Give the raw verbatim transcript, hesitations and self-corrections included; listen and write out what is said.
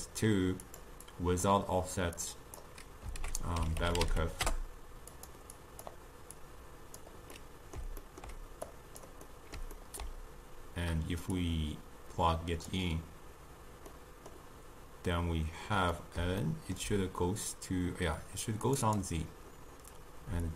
two without offset um, bevel curve. And if we plug it in, then we have n. It should goes to yeah. It should goes on z, and